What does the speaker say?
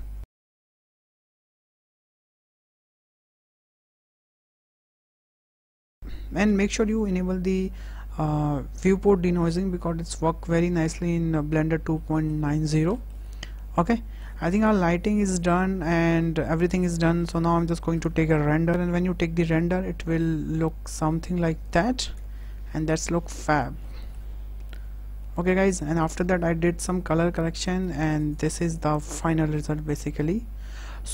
And make sure you enable the viewport denoising, because it's worked very nicely in Blender 2.90. okay, I think our lighting is done and everything is done. So now I'm just going to take a render, and when you take the render it will look something like that, and that's look fab. Okay guys, and after that I did some color correction, and this is the final result basically.